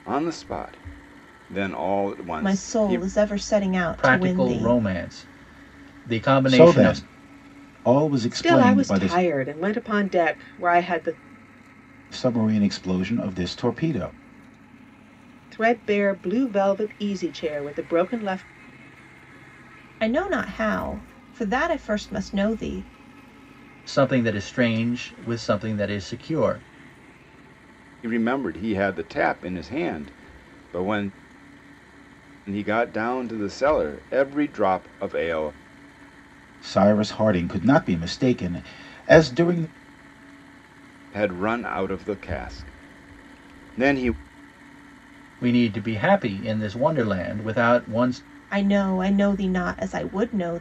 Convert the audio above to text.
on the spot. Then all at once, my soul is ever setting out practical to win thee. Romance. The combination so then, of... all was explained by this... Still, I was tired and went upon deck, where I had the submarine explosion of this torpedo. Threadbare blue velvet easy chair with a broken left... I know not how. For that I first must know thee. Something that is strange with something that is secure. He remembered he had the tap in his hand, but when he got down to the cellar, every drop of ale... Cyrus Harding could not be mistaken, as during... had run out of the cask. Then he... We need to be happy in this wonderland without once... I know thee not as I would know